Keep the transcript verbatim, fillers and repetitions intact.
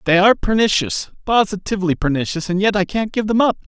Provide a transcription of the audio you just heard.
They are pernicious, positively pernicious, and yet I can't give them up.